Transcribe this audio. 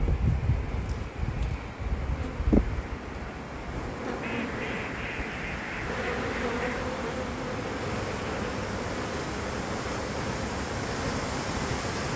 (no speech)